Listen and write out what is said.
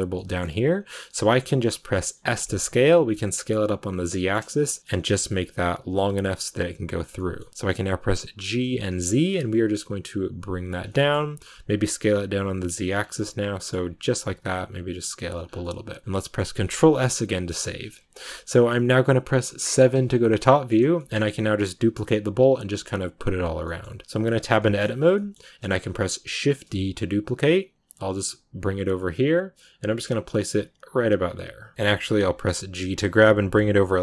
bolt down here. So I can just press S to scale. We can scale it up on the Z axis and just make that long enough so that it can go through. So I can now press G and Z, and we are just going to bring that down, maybe scale it down on the Z axis now. So just like that, maybe just scale it up a little bit. And let's press Control S again to save. So I'm now going to press 7 to go to top view, and I can now just duplicate the bolt and just kind of put it all around. So I'm going to tab into edit mode, and I can press Shift D to duplicate. I'll just bring it over here, and I'm just going to place it right about there. And actually I'll press G to grab and bring it over